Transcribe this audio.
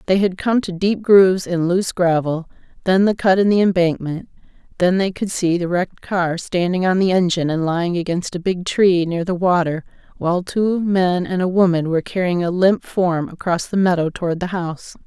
They had come to deep grooves in loose gravel, then the cut in the embankment. Then they could see the wrecked car standing on the engine and lying against a big tree near the water, while 2 men and a woman were carrying a limp form across the meadow toward the house.